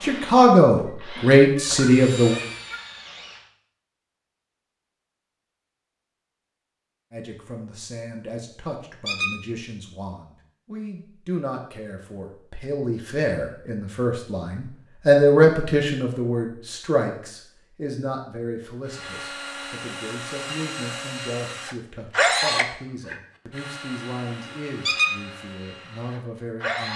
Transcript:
Chicago, great city of the magic from the sand as touched by the magician's wand. We do not care for palely fair in the first line, and the repetition of the word strikes is not very felicitous, but the grace of movement and delicacy of touch are pleasing. To produce these lines is, we feel, not of a very